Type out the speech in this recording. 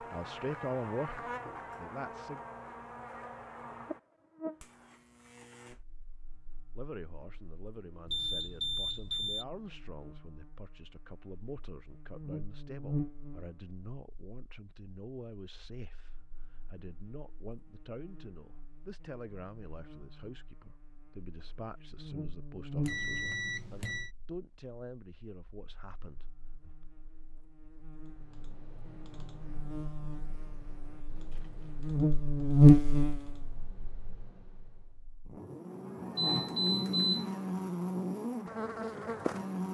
Alors, streak, on va voir. That's livery horse, and the liveryman said he had bought him from the Armstrongs when they purchased a couple of motors and cut down the stable. But I did not want him to know I was safe. I did not want the town to know. This telegram he left with his housekeeper to be dispatched as soon as the post office was open. And don't tell anybody here of what's happened.